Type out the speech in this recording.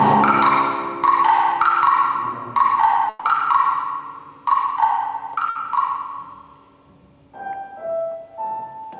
(no speech)